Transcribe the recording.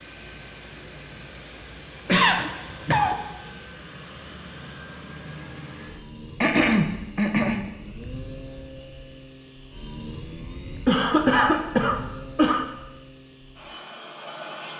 (no speech)